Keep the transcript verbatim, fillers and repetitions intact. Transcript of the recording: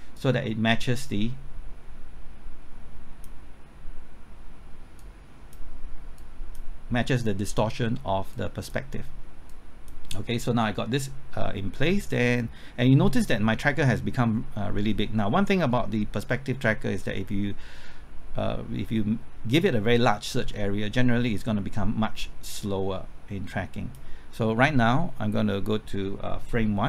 so that it matches the matches the distortion of the perspective. Okay, so now I got this uh, in place, then, and you notice that my tracker has become uh, really big. Now, one thing about the perspective tracker is that if you uh, if you give it a very large search area, generally it's going to become much slower in tracking. So right now I'm going to go to uh, frame one.